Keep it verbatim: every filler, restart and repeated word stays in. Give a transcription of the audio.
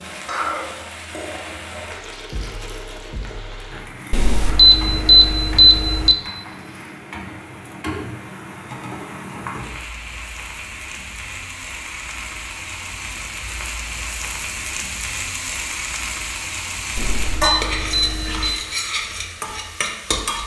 (no speech)